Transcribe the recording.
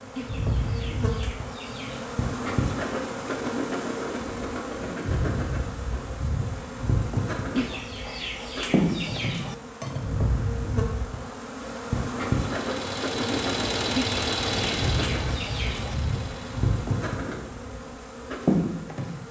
(no speech)